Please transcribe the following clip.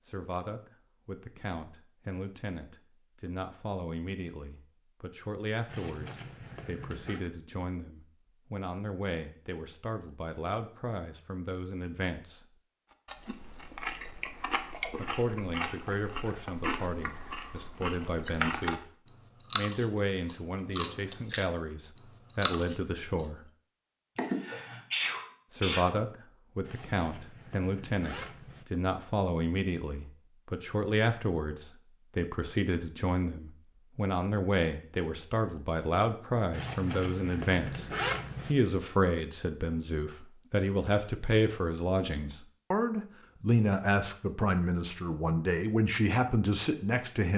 Servadac, with the Count and Lieutenant, did not follow immediately, but shortly afterwards they proceeded to join them. When on their way, they were startled by loud cries from those in advance. Accordingly, the greater portion of the party, escorted by Ben Zoof, made their way into one of the adjacent galleries that led to the shore. Servadac, with the Count and Lieutenant, did not follow immediately, but shortly afterwards they proceeded to join them. When on their way, they were startled by loud cries from those in advance. "He is afraid," said Ben Zoof, "that he will have to pay for his lodgings." "Lena asked the Prime Minister one day when she happened to sit next to him